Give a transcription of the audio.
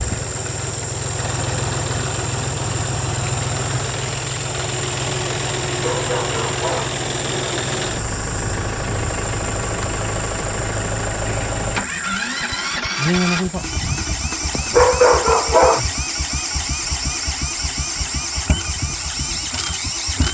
Jangan aku Pak.